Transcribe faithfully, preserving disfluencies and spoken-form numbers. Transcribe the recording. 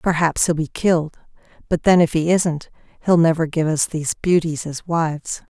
Perhaps he'll be killed, but then if he isn't, he'll never give us these beauties as wives.